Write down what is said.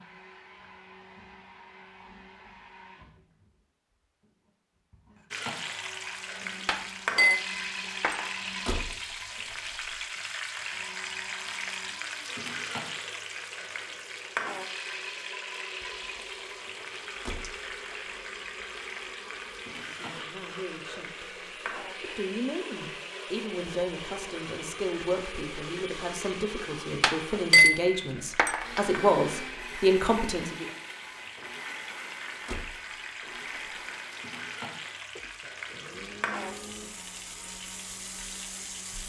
Do you mean? Even with his own accustomed and skilled workpeople, he would have had some difficulty in fulfilling his engagements. As it was, the incompetence of the...